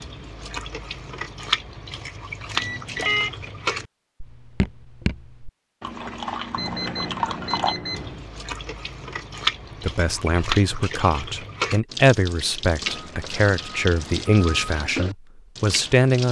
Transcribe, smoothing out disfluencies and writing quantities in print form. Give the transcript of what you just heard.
The best lampreys were caught. In every respect, a caricature of the English fashion was standing on